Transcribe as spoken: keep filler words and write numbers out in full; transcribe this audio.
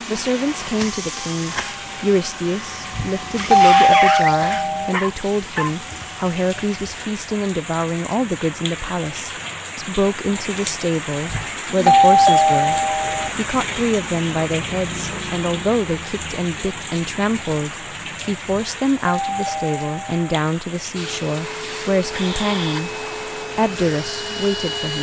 The servants came to the king. Eurystheus lifted the lid of the jar, and they told him how Heracles was feasting and devouring all the goods in the palace. He broke into the stable where the horses were. He caught three of them by their heads, and although they kicked and bit and trampled, he forced them out of the stable and down to the seashore, where his companion, Abderus, waited for him.